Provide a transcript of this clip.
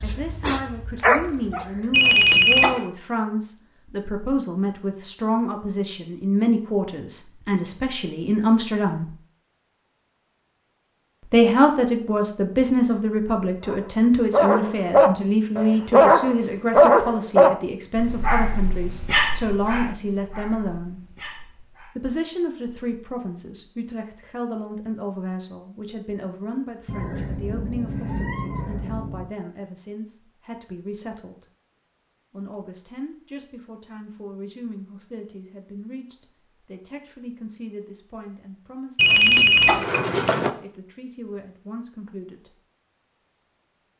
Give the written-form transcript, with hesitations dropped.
As this, however, could only mean a new war with France, the proposal met with strong opposition in many quarters, and especially in Amsterdam. They held that it was the business of the Republic to attend to its own affairs and to leave Louis to pursue his aggressive policy at the expense of other countries, so long as he left them alone. The position of the three provinces, Utrecht, Gelderland and Overijssel, which had been overrun by the French at the opening of hostilities and held by them ever since, had to be resettled. On August 10, just before time for resuming hostilities had been reached, they tactfully conceded this point and promised if the treaty were at once concluded.